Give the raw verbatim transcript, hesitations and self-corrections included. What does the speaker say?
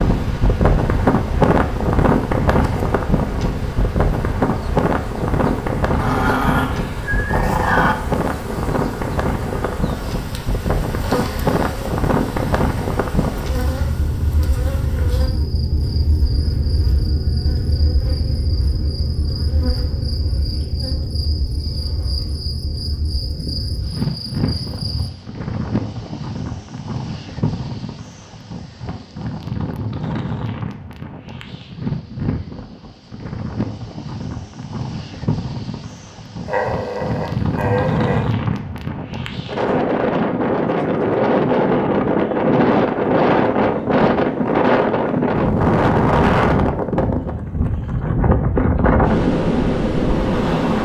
(no speech)